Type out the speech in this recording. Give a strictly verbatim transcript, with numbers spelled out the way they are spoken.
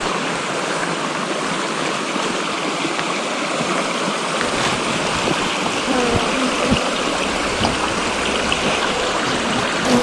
(no speech)